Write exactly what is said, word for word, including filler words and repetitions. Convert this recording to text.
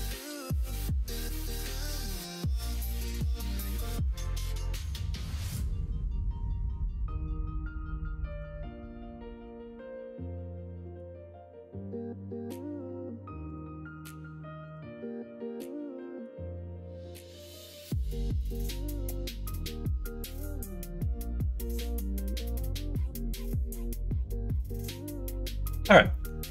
All right,